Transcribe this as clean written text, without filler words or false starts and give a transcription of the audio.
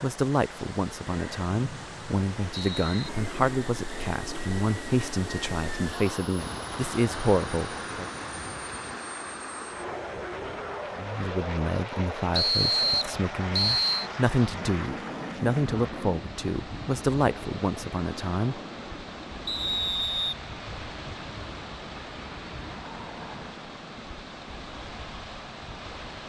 was delightful once upon a time. One invented a gun, and hardly was it cast when one hastened to try it in the face of the enemy. This is horrible. The wooden leg in the fireplace, like smoking room. Nothing to do, nothing to look forward to, was delightful once upon a time.